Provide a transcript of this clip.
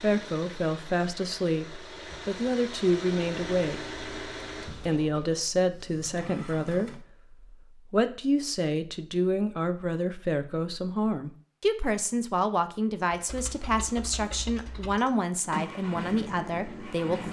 Ferko fell fast asleep, but the other two remained awake. And the eldest said to the second brother, "What do you say to doing our brother Ferko some harm?" 2 persons while walking divide so as to pass an obstruction, one on one side and one on the other. They will